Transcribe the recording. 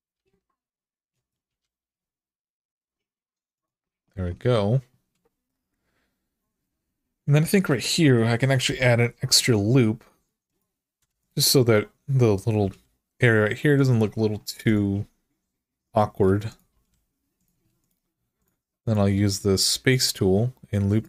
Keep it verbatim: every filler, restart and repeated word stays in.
There we go. And then I think right here I can actually add an extra loop, just so that the little area right here doesn't look a little too awkward. Then I'll use the space tool and loop